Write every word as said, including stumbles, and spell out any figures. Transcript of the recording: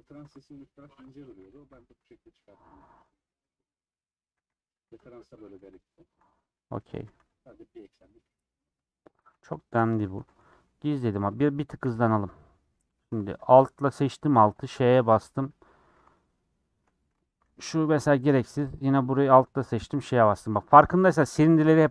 Trans sesim ilk taraf ince duruyordu. Ben de bu şekilde çıkarttım. Referansta böyle garipti. Okey. Sadece bir eksenlik. Çok demli bu. Gizledim abi. Bir, bir tık hızlanalım. Şimdi altla seçtim altı. Şeye bastım. Şu mesela gereksiz. Yine burayı altta seçtim. Şeye bastım. Bak farkındaysan silindirleri hep